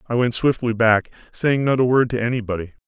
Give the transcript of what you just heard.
I went swiftly back, saying not a word to anybody.